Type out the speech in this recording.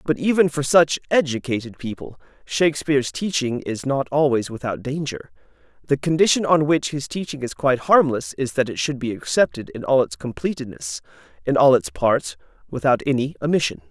But even for such educated people, Shakespeare's teaching is not always without danger. The condition on which his teaching is quite harmless is that it should be accepted in all its completeness, in all its parts, without any omission.